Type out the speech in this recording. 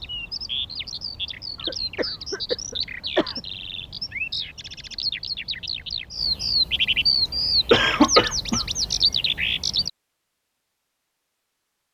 (no speech)